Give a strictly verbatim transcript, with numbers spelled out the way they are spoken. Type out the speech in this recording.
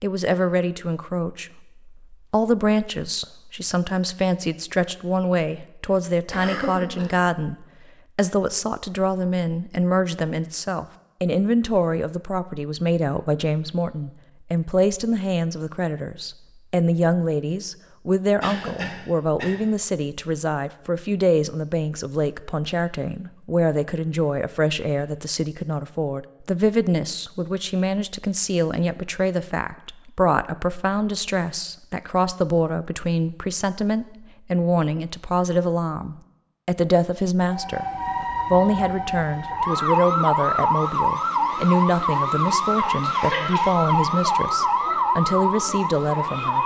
it was ever ready to encroach. All the branches, she sometimes fancied, stretched one way, towards their tiny cottage and garden, as though it sought to draw them in and merge them in itself. An inventory of the property was made out by James Morton, and placed in the hands of the creditors, and the young ladies, with their uncle, were about leaving the city to reside for a few days on the banks of Lake Pontchartrain, where they could enjoy a fresh air that the city could not afford. The vividness with which he managed to conceal and yet betray the fact brought a profound distress that crossed the border between presentiment and warning into positive alarm. At the death of his master, Volney had returned to his widowed mother at Mobile, and knew nothing of the misfortune that had befallen his mistress, until he received a letter from her.